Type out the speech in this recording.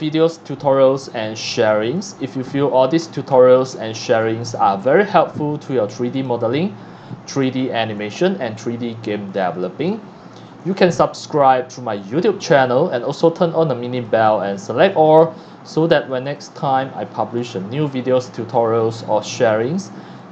videos, tutorials, and sharings. If you feel all these tutorials and sharings are very helpful to your 3D modeling, 3D animation, and 3D game developing, you can subscribe to my YouTube channel and also turn on the mini bell and select all, so that when next time I publish a new videos, tutorials, or sharings,